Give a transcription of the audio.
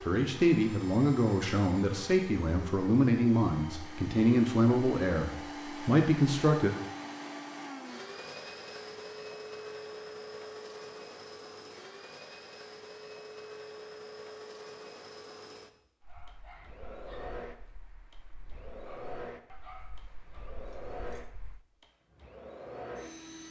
For HTV had long ago shown that a safety lamp for illuminating mines containing inflammable air might be constructed